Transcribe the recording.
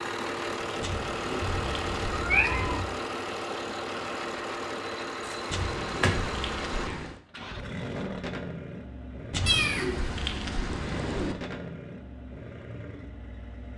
(no speech)